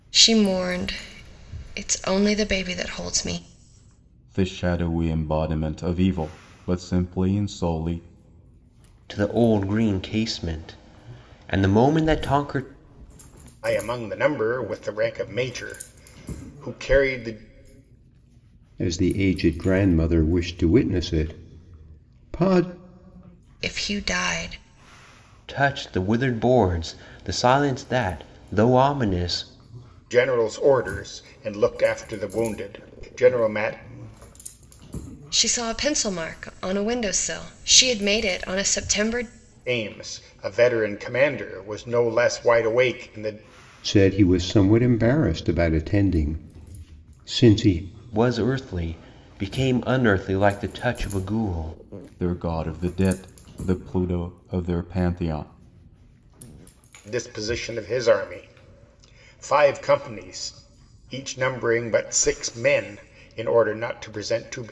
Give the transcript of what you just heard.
She mourned, "It's only the baby that holds me." The shadowy embodiment of evil, but simply and solely. To the old green casement, and the moment that Tonker... I among the number with the rank of major, who carried the... As the aged grandmother wished to witness it. If Hugh died... Touched the withered boards, the silence that, though ominous... General's orders, and looked after the wounded. General Matt... She saw a pencil mark on a windowsill. She had made it on a September... Ames, a veteran commander, was no less wide awake in the... Said he was somewhat embarrassed about attending, since he... was earthly, became unearthly like the touch of a ghoul. Their god of the dead, the Pluto of their pantheon. Disposition of his army. 5 companies, each numbering but 6 men, in order not to present too